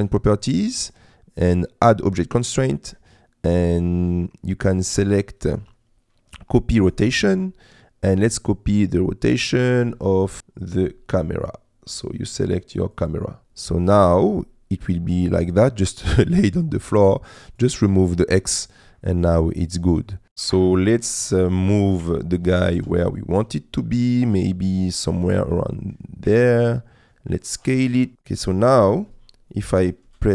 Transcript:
properties and add object constraint, and you can select copy rotation, and let's copy the rotation of the camera. So you select your camera. So now it will be like that, just laid on the floor. Just remove the X and now it's good. So let's move the guy where we want it to be, maybe somewhere around there. Let's scale it. Okay, so now if I